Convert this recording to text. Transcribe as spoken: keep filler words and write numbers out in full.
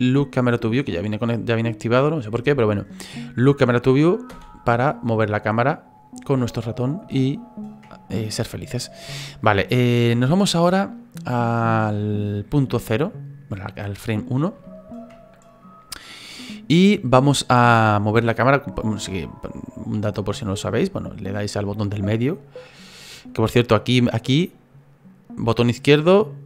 Look Camera to View, que ya viene, con, ya viene activado, no sé por qué, pero bueno. Look Camera to View para mover la cámara con nuestro ratón y eh, ser felices. Vale, eh, nos vamos ahora al punto cero, bueno, al frame uno. Y vamos a mover la cámara. Un dato por si no lo sabéis, bueno, le dais al botón del medio. Que por cierto, aquí, aquí botón izquierdo,